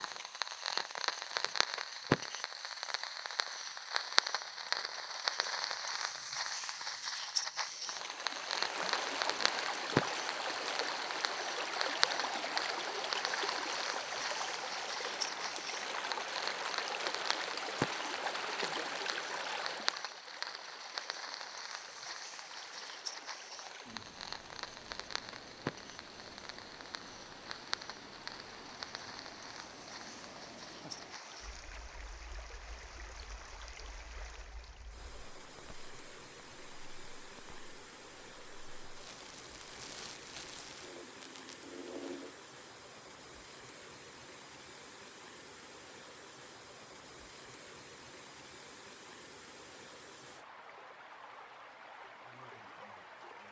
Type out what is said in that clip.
(no speech)